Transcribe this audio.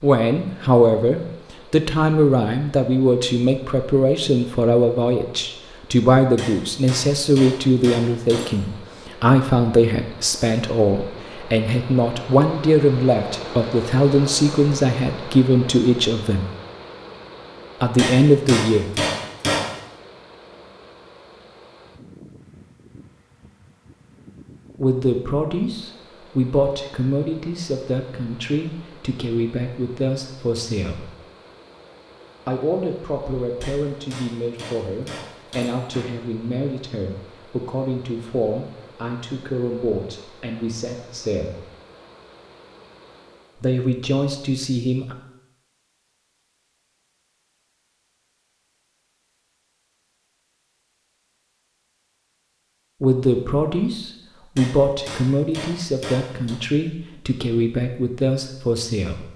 When, however, the time arrived that we were to make preparation for our voyage, to buy the goods necessary to the undertaking, I found they had spent all, and had not 1 dirham left of the 1,000 sequins I had given to each of them. At the end of the year, with the produce, we bought commodities of that country to carry back with us for sale. I ordered proper apparel to be made for her, and after having married her, according to form, I took her on board, and we set sail. They rejoiced to see him with the produce. We bought commodities of that country to carry back with us for sale.